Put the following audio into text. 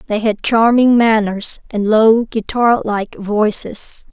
They had charming manners and low guitar-like voices.